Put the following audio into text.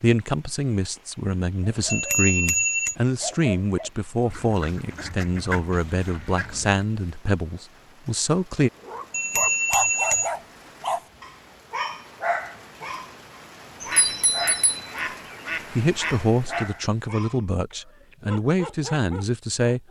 The encompassing mists were a magnificent green, and the stream, which before falling extends over a bed of black sand and pebbles, was so clear. He hitched the horse to the trunk of a little birch, and waved his hand as if to say,